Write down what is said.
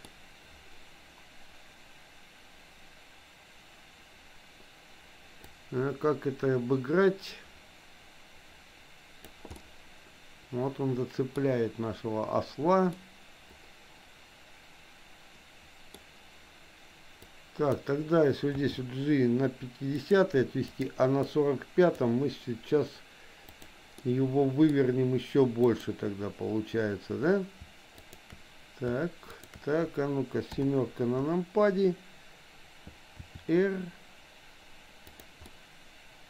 А как это обыграть? Вот он зацепляет нашего осла. Так, тогда если здесь вот G на 50 отвести, а на 45 мы сейчас его вывернем еще больше тогда получается, да? Так, так, а ну-ка, семерка на нампаде. R.